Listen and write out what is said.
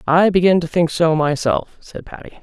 "I begin to think so myself," said Patty.